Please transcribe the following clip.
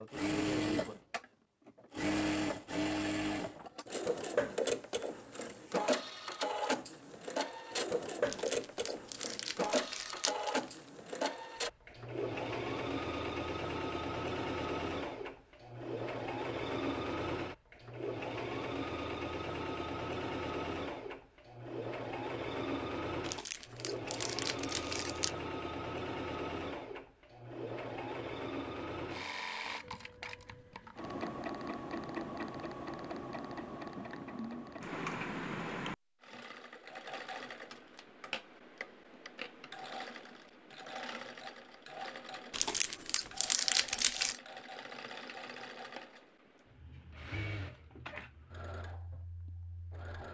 Terus jadi ribut.